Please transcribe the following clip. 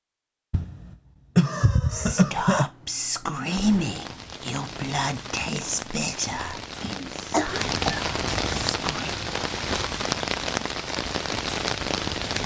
Stop screaming. Your blood tastes better inside.